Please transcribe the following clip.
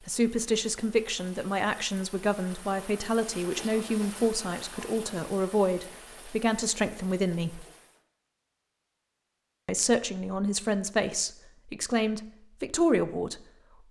a superstitious conviction that my actions were governed by a fatality which no human foresight could alter or avoid, began to strengthen within me. Searchingly on his friend's face, exclaimed, "Victoria Ward,